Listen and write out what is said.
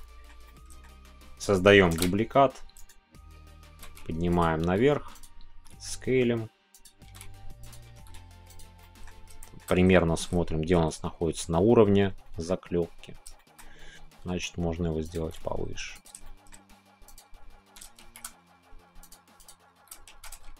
Создаем дубликат. Поднимаем наверх. Скейлим. Примерно смотрим, где у нас находится на уровне заклепки. Значит, можно его сделать повыше.